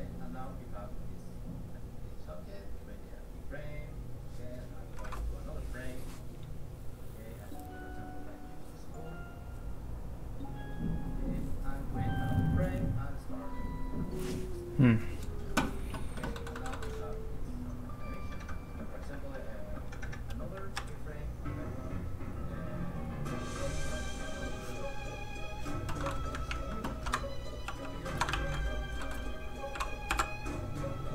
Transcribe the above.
And now we have this subject, create a new frame, okay, and I'm going to another frame, okay, and for example, I use the spoon, okay, and create another frame and start. Okay, and now we have this animation. So for example, another new frame,